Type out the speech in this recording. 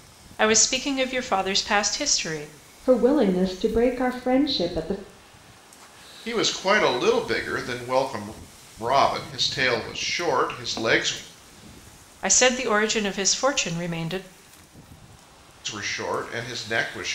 I was speaking of your father's past history. Her willingness to break our friendship at the... He was quite a little bigger than Welcome Robin. His tail was short, his legs... I said the origin of his fortune remained were short, and his neck was